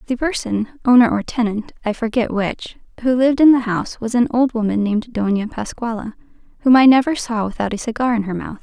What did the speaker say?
The person, owner or tenant, I forget which, who lived in the house was an old woman named Doña Pascuala, whom I never saw without a cigar in her mouth.